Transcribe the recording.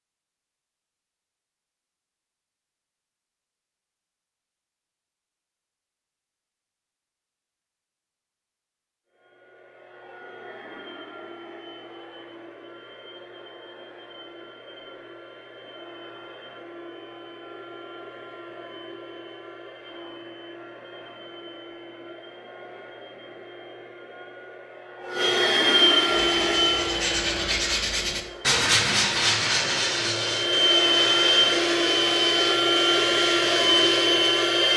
(no speech)